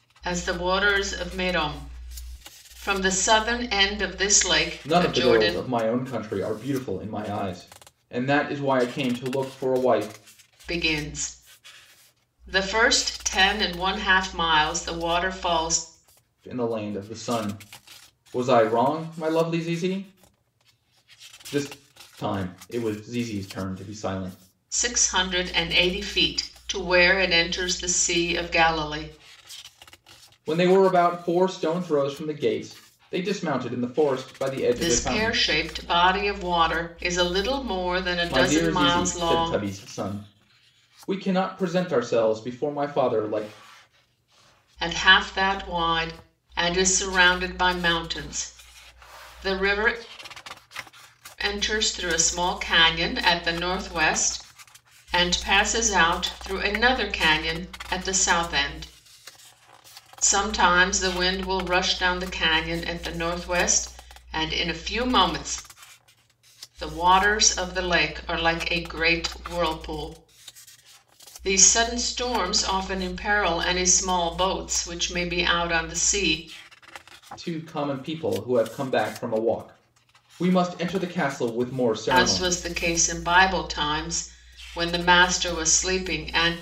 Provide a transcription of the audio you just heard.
as the waters of Merom. From the southern end of this lake, none of the girls of my own country are beautiful in my eyes, and that is why I came to look for a wife. Begins. The first 10½ miles the water falls in the land of the sun. Was I wrong, my lovely Zizi? This time, it was Zizi's turn to be silent. 680 feet to where it enters the Sea of Galilee. When they were about 4 stone throws from the gates, they dismounted in the forest by the edge of the fountain. This pear-shaped body of water is a little more than a dozen miles long. Said Tubby's son. We cannot present ourselves before my father like... And half that wide, and is surrounded by mountains. The river enters through a small canyon at the northwest and passes out through another canyon at the south end. Sometimes the wind will rush down the canyon at the northwest, and in a few moments the waters of the lake are like a great whirlpool. These sudden storms often imperil any small boats which may be out on the sea. 2 common people who have come back from a walk. We must enter the castle with more ceremony. As was the case in Bible times, when the master was sleeping and